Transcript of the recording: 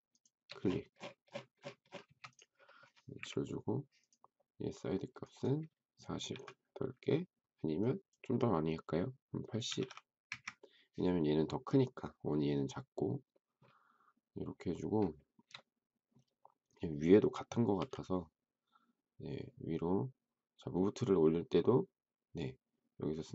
클릭 치워주고, 얘 사이드 값은 40 넓게, 아니면 좀 더 많이 할까요? 80. 왜냐면 얘는 더 크니까 얘는 작고, 이렇게 해주고, 위에도 같은 것 같아서 위로, 자 무브툴을 올릴 때도 여기서